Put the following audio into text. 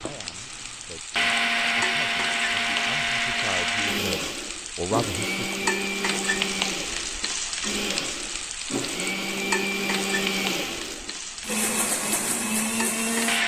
Or rather his sister.